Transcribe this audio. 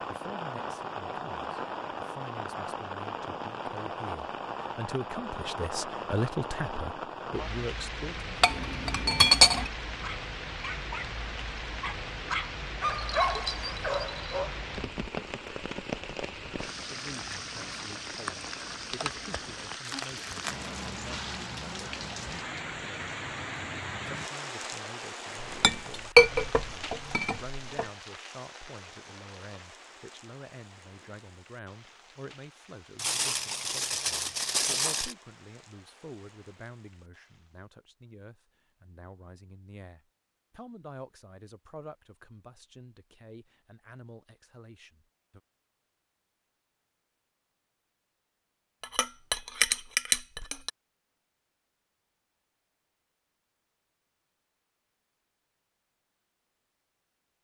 Before the next settlement comes, the findings must be made to decohere, and to accomplish this, a little tapper, it works running down to a sharp point at the lower end, which lower end may drag on the ground, or it may float over the distance above the ground, but more frequently it moves forward with a bounding motion, now touching the earth and now rising in the air. Carbon dioxide is a product of combustion, decay, and animal exhalation.